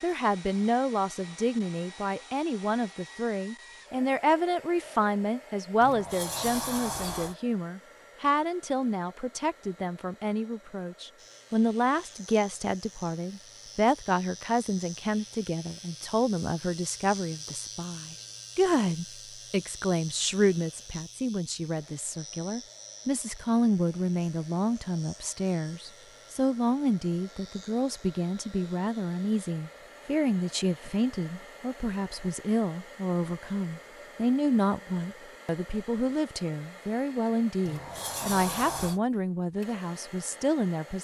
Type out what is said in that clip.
There had been no loss of dignity by any one of the three, and their evident refinement, as well as their gentleness and good humor, had until now protected them from any reproach. When the last guest had departed, Beth got her cousins and Kenneth together and told them of her discovery of the spy. "Good!" exclaimed shrewd Miss Patsy when she read this circular. Mrs. Collingwood remained a long time upstairs, so long indeed that the girls began to be rather uneasy, fearing that she had fainted, or perhaps was ill or overcome. They knew not what. The people who lived here very well indeed, and I have been wondering whether the house was still in their possession.